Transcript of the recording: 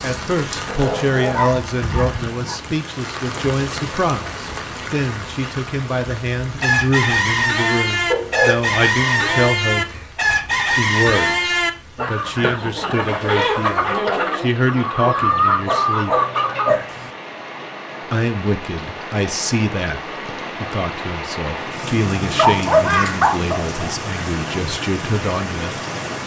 At first, Pulcheria Alexandrovna was speechless with joy and surprise. Then she took him by the hand and drew him into the room. No, I didn't tell her in words, but she understood a great deal. She heard you talking in your sleep. I am wicked, I see that, he thought to himself, feeling ashamed a moment later of his angry gesture to Donya.